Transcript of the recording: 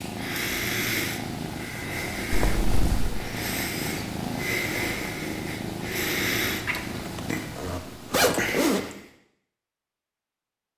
(no speech)